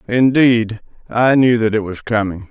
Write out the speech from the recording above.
Indeed, I knew that it was coming.